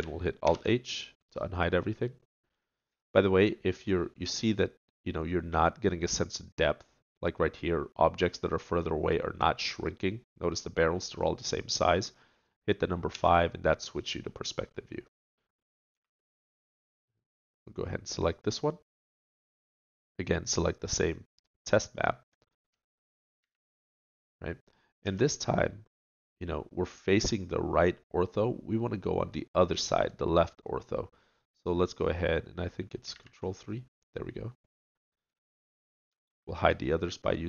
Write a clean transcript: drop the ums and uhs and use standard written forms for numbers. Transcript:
we'll hit Alt-H to unhide everything. By the way, if you see that you're not getting a sense of depth, like right here, objects that are further away are not shrinking. Notice the barrels, they're all the same size. Hit the number 5 and that switches you to perspective view. We'll go ahead and select this one. Again, select the same test map. Right? And this time, we're facing the right ortho. We want to go on the other side, the left ortho. So let's go ahead, and I think it's Control 3. There we go. We'll hide the others by using